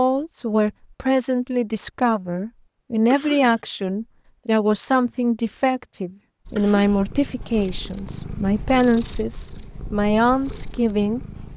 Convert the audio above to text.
thoughts were presently discovered in every action there was something defective in my mortifications, my penances, my almsgiving,